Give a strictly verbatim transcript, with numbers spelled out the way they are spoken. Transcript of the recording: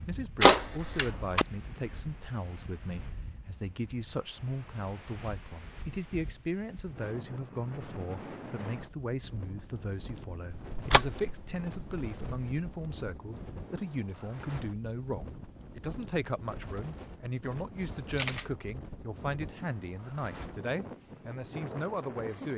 Missus Brisk also advised me to take some towels with me, as they give you such small towels to wipe on. It is the experience of those who have gone before that makes the way smooth for those who follow. It is a fixed tenet of belief among uniform circles that a uniform can do no wrong. It doesn't take up much room, and if you're not used to German cooking, you'll find it handy in the night. Today, and there seems no other way of doing